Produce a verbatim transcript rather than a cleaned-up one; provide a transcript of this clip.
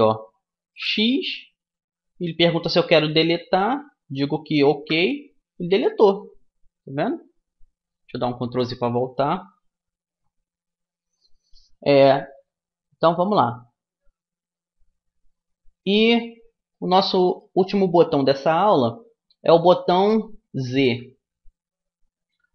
ó, X. Ele pergunta se eu quero deletar. Digo que ok. E deletou. Tá vendo? Deixa eu dar um control Z para voltar. É, então vamos lá. E o nosso último botão dessa aula é o botão Z.